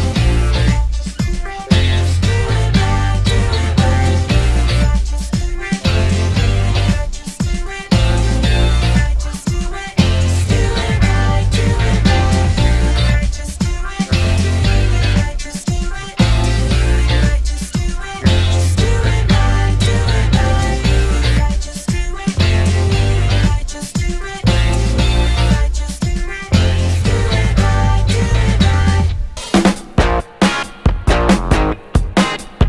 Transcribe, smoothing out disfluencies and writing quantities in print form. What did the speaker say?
(no speech)